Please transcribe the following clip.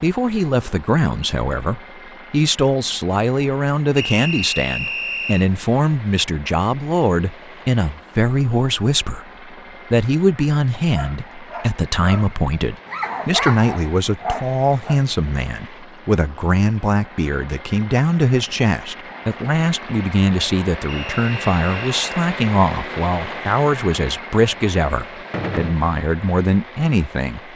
Before he left the grounds, however, he stole slyly around to the candy stand and informed Mr. Job Lord in a very hoarse whisper that he would be on hand at the time appointed. Mr. Knightley was a tall, handsome man with a grand black beard that came down to his chest. At last, we began to see that the return fire was slacking off while ours was as brisk as ever. Admired more than anything